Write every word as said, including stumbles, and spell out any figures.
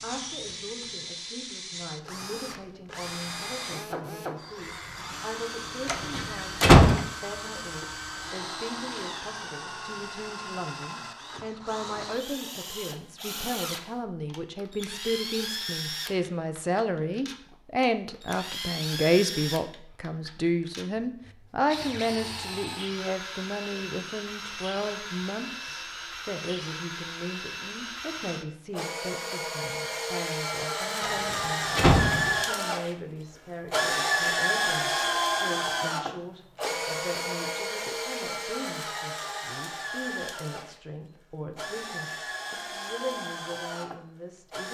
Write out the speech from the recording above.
After exhausting a sleepless night in meditating on the intelligence of the sea, I was at first inclined to set my oars as speedily as possible to return to London, and by my open appearance repel the calumny which had been stirred against me. There's my salary, and after paying Gaisby what comes due to him, I can manage to let you have the money within twelve months. That is, if you can leave it me. It may be said that this man and Waverley's character is open, in short, of that nature that it cannot be mistrusted, either in its strength or its weakness. It's willingly that I enlist